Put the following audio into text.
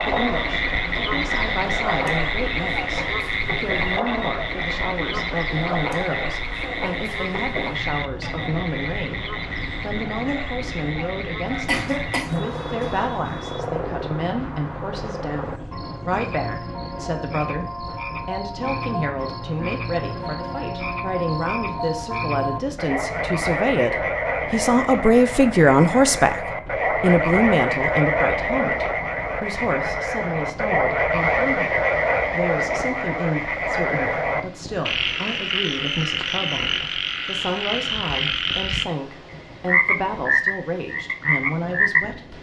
Sitting side by side on the great banks appeared no more for the showers of Norman arrows, and if they had been showers of Norman rain, when the Norman horsemen rode against them, with their battle axes they cut men and horses down. "Ride back," said the brother, "and tell King Harold to make ready for the fight." Riding round this circle at a distance to survey it, he saw a brave figure on horseback, in a blue mantle and a bright helmet, whose horse suddenly stumbled and fell back. There was something in certainly, but still, I agree with Mrs. Carbone. The sun rose high and sank, and the battle still raged, and when I was wet